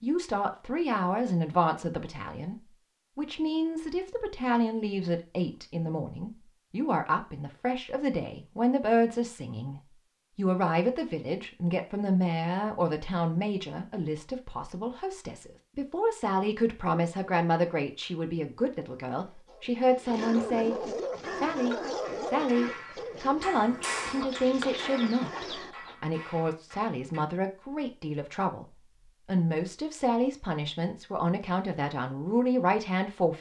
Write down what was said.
You start 3 hours in advance of the battalion, which means that if the battalion leaves at 8 in the morning, you are up in the fresh of the day when the birds are singing. You arrive at the village and get from the mayor or the town major a list of possible hostesses. Before Sally could promise her grandmother Great she would be a good little girl, she heard someone say, "Sally, Sally, come to lunch," into things it should not, and it caused Sally's mother a great deal of trouble, and most of Sally's punishments were on account of that unruly right-hand forefinger.